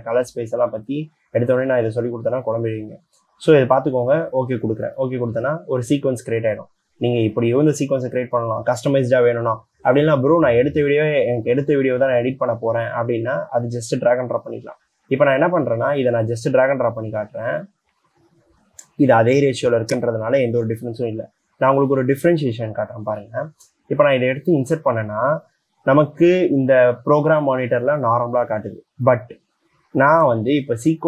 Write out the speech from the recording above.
Colour space எல்லாம் பற்றி எடுத்தோடனே நான் இதை சொல்லி கொடுத்தேன்னா குழம்பிடுவீங்க. ஸோ இதை பார்த்துக்கோங்க. ஓகே கொடுக்குறேன். ஓகே கொடுத்தேன்னா ஒரு சீக்வன்ஸ் கிரியேட் ஆகிடும். நீங்கள் இப்படி வந்து சீக்வன்ஸை கிரியேட் பண்ணலாம், கஸ்டமைஸ்டாக வேணும்னா அப்படின்னா ப்ரோ நான் எனக்கு எடுத்த வீடியோ தான் நான் எடிட் பண்ண போகிறேன் அப்படின்னா அது ஜஸ்ட் ட்ராக் அண்ட் ட்ராப் பண்ணிக்கலாம். இப்போ நான் என்ன பண்ணுறேன்னா இதை நான் ஜஸ்ட் ட்ராக் அண்ட் ட்ராப் பண்ணி காட்டுறேன். இது அதே ரேஷியோவில் இருக்குன்றதுனால எந்த ஒரு டிஃப்ரென்ஸும் இல்லை. நான் உங்களுக்கு ஒரு டிஃப்ரென்ஷியேஷன் காட்டுறேன் பாருங்கள். இப்போ நான் இதை எடுத்து இன்சர்ட் பண்ணேன்னா நமக்கு இந்த ப்ரோக்ராம் மானிட்டரில் நார்மலாக காட்டுது. பட் நான் வந்து இப்போ